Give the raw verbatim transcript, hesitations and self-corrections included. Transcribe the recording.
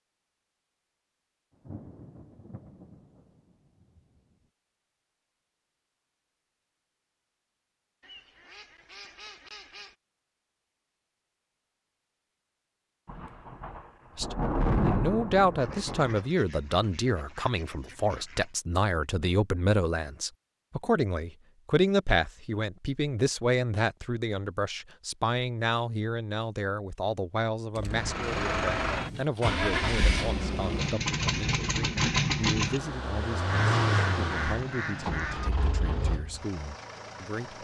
No doubt at this time of year the dun deer are coming from the forest depths nigher to the open meadowlands. Accordingly, quitting the path, he went peeping this way and that through the underbrush, spying now here and now there with all the wiles of a master of woodcraft, and of one who had more than once found a double flamingo dream. He visited all these places and retired repeatedly to take the train to your school. The great